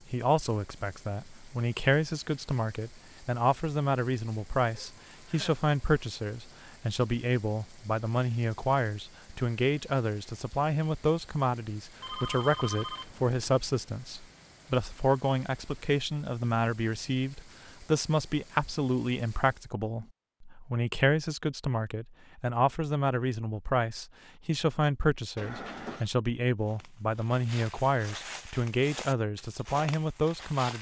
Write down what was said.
He also expects that, when he carries his goods to market and offers them at a reasonable price, he shall find purchasers, and shall be able, by the money he acquires, to engage others to supply him with those commodities which are requisite for his subsistence. But if the foregoing explication of the matter be received, this must be absolutely impracticable. When he carries his goods to market, and offers them at a reasonable price, he shall find purchasers, and shall be able, by the money he acquires, to engage others to supply him with those commodities